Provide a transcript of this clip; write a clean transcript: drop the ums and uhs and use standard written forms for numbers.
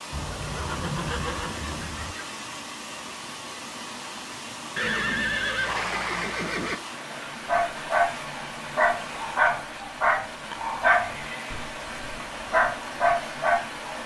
(no speech)